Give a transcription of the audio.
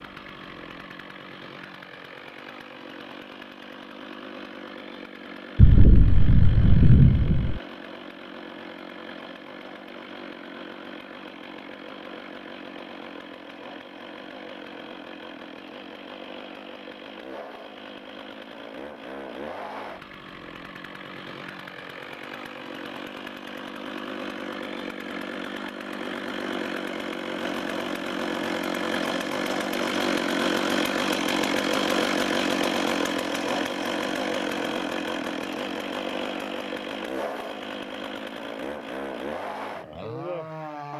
(no speech)